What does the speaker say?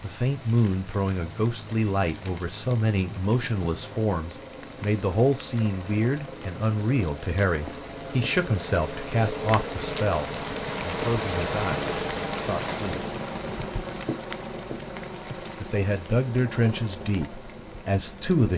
The faint moon throwing a ghostly light over so many motionless forms made the whole scene weird and unreal to Harry. He shook himself to cast off the spell, and closing his eyes, sought sleep. But they had dug their trenches deep, as two of the